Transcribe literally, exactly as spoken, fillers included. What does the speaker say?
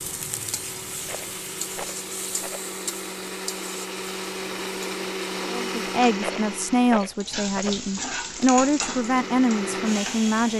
Eggs and of snails which they had eaten, in order to prevent enemies from making magic